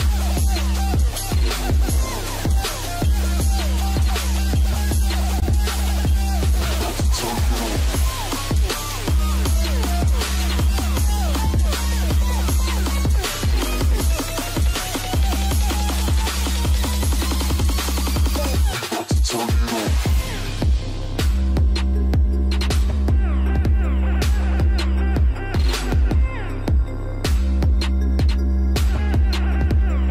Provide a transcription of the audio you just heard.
(no speech)